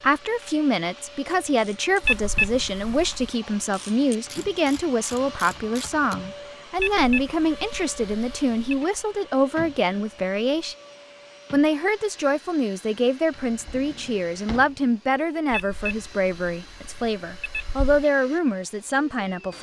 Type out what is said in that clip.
After a few minutes, because he had a cheerful disposition and wished to keep himself amused, he began to whistle a popular song. And then, becoming interested in the tune, he whistled it over again with variation. When they heard this joyful news, they gave their prince 3 cheers and loved him better than ever for his bravery, its flavor, although there are rumors that some pineapple